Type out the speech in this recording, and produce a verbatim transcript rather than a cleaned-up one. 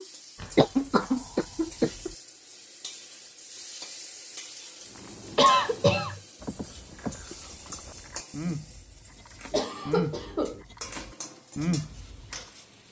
Mm. Mm. Mm.